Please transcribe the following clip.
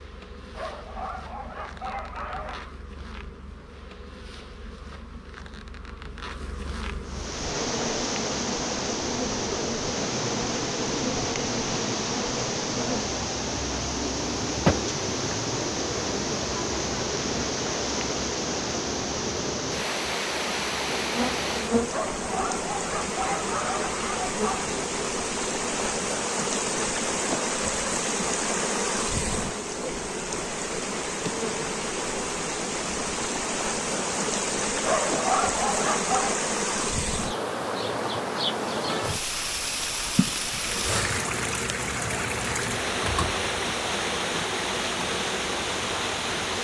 (no speech)